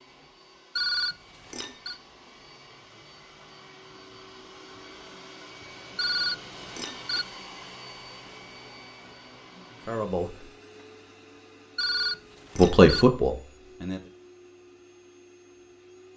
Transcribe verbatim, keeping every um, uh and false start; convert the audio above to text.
Terrible. We'll play football. And then